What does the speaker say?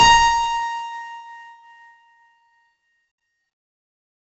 (no speech)